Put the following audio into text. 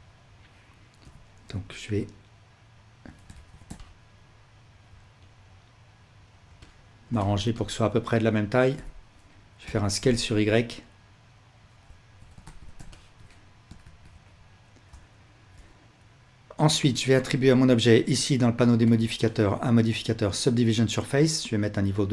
Donc je vais m'arranger pour que ce soit à peu près de la même taille. Je vais faire un scale sur Y. Ensuite, je vais attribuer à mon objet, ici dans le panneau des modificateurs, un modificateur Subdivision Surface. Je vais mettre un niveau 2.